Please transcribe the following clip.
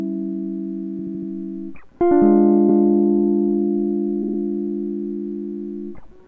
(no speech)